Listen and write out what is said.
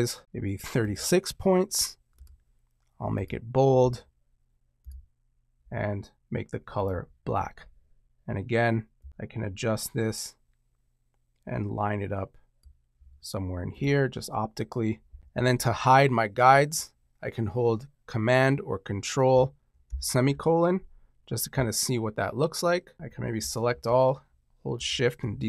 maybe 36 points. I'll make it bold and make the color black. And again, I can adjust this and line it up somewhere in here, just optically. And then to hide my guides, I can hold Command or Control semicolon just to kind of see what that looks like. I can maybe select all, hold Shift and